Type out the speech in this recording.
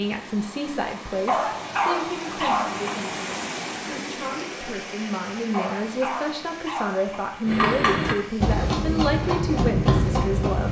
at some seaside place, they became acquainted with Antinous, whose charming person, mind, and manners was such that Cassandra thought him more richly possessed than likely to win her sister's love.